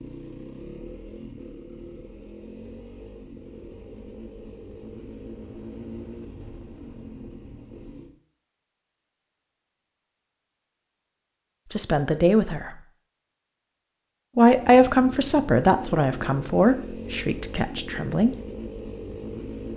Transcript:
To spend the day with her. "Why, I have come for supper, that's what I have come for," shrieked Ketch, trembling.